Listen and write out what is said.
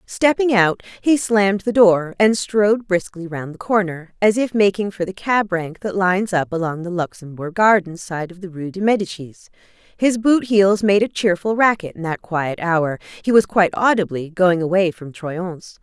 Stepping out, he slammed the door and strode briskly round the corner, as if making for the cab rank that lines up along the Luxembourg Gardens side of the Rue de Médicis. His boot heels made a cheerful racket in that quiet hour. He was quite audibly going away from Troyon's.